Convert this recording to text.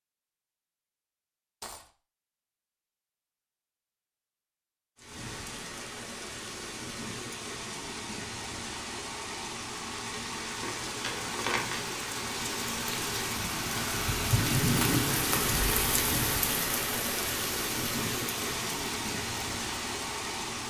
(no speech)